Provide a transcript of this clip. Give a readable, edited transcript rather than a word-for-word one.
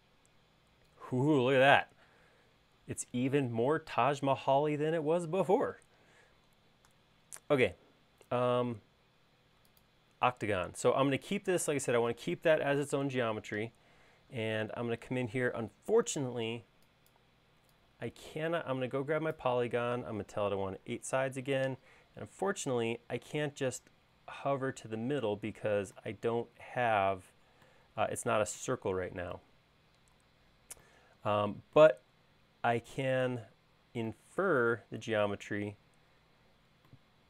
Ooh, look at that. It's even more Taj Mahal-y than it was before. Okay. Octagon. So I'm going to keep this, like I said, I want to keep that as its own geometry. And I'm going to come in here. Unfortunately, I cannot, I'm going to go grab my polygon. I'm going to tell it I want 8 sides again. And unfortunately, I can't just hover to the middle because I don't have, it's not a circle right now. But I can infer the geometry